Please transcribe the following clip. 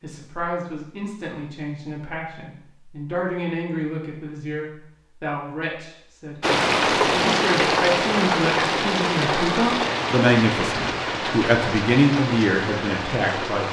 His surprise was instantly changed into passion, and darting an angry look at the vizier, "Thou wretch," said he, the Magnificent, who at the beginning of the year had been attacked by